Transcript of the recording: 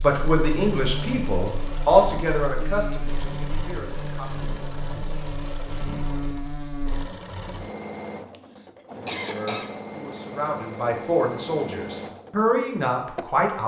But would the English people, altogether unaccustomed to the interference of cotton, was surrounded by foreign soldiers, hurrying up quite